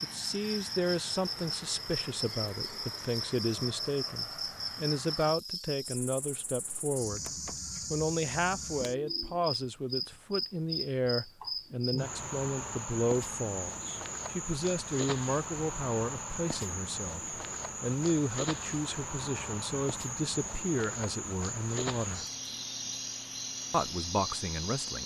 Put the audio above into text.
It sees there is something suspicious about it, but thinks it is mistaken, and is about to take another step forward. When only halfway, it pauses with its foot in the air, and the next moment the blow falls. She possessed a remarkable power of placing herself, and knew how to choose her position so as to disappear, as it were, in the water. Hot was boxing and wrestling.